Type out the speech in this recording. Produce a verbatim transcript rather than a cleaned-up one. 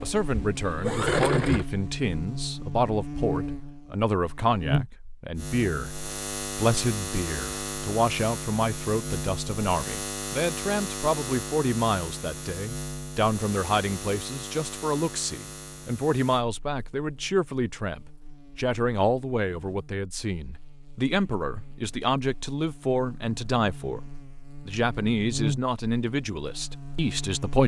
A servant returned with corned beef in tins, a bottle of port, another of cognac, and beer. Blessed beer, to wash out from my throat the dust of an army. They had tramped probably forty miles that day, down from their hiding places just for a look-see, and forty miles back they would cheerfully tramp, chattering all the way over what they had seen. The Emperor is the object to live for and to die for. The Japanese is not an individualist. East is the point.